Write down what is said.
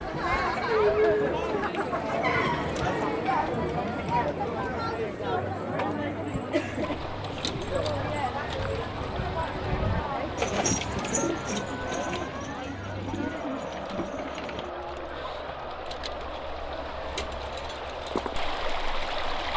(no speech)